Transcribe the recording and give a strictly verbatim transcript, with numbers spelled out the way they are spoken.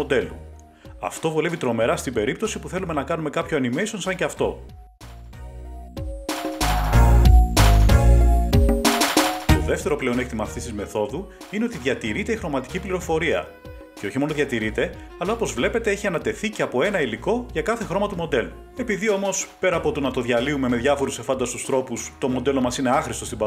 μοντέλου. Αυτό βολεύει τρομερά στην περίπτωση που θέλουμε να κάνουμε κάποιο animation σαν και αυτό. Το δεύτερο πλεονέκτημα αυτής της μεθόδου είναι ότι διατηρείται η χρωματική πληροφορία. Και όχι μόνο διατηρείται, αλλά όπως βλέπετε έχει ανατεθεί και από ένα υλικό για κάθε χρώμα του μοντέλου. Επειδή όμως πέρα από το να το διαλύουμε με διάφορους εφάνταστους τρόπους, το μοντέλο μας είναι άχρηστο στην